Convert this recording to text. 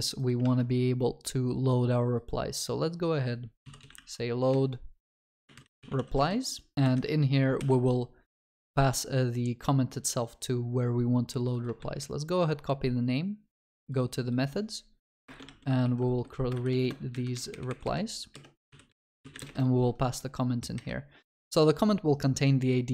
we want to be able to load our replies. So let's go ahead, say load replies, and in here we will pass the comment itself to where we want to load replies. Let's go ahead, copy the name, go to the methods, and we will create these replies, and we will pass the comment in here. So the comment will contain the ID